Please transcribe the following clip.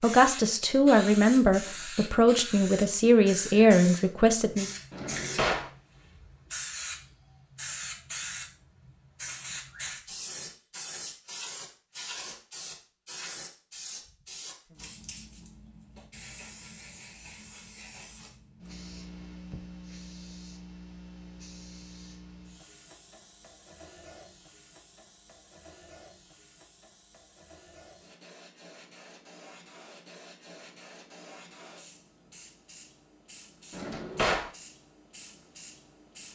Augustus, too, I remember, approached me with a serious air and requested me